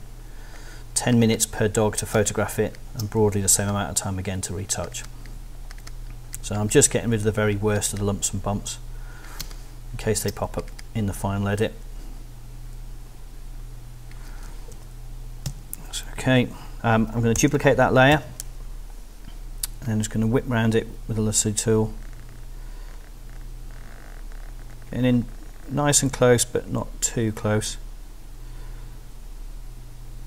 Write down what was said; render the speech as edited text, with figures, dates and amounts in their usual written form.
10 minutes per dog to photograph it, and broadly the same amount of time again to retouch. So I'm just getting rid of the very worst of the lumps and bumps in case they pop up in the final edit. That's okay. I'm going to duplicate that layer and then just going to whip around it with the lasso tool, getting in nice and close but not too close.